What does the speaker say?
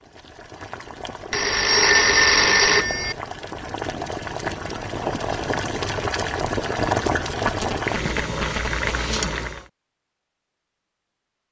(no speech)